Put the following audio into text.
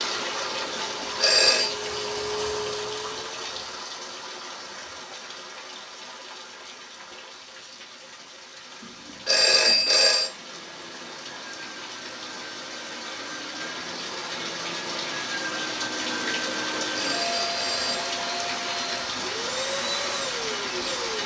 (no speech)